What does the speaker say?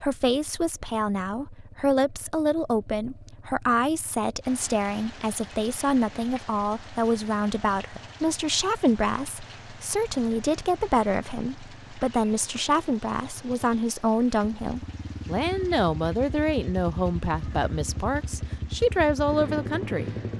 Her face was pale now, her lips a little open, her eyes set and staring as if they saw nothing of all that was round about her. Mr. Chaffanbrass certainly did get the better of him, but then Mr. Chaffanbrass was on his own dunghill. Land no, Mother, there ain't no home path about Miss Parks. She drives all over the country.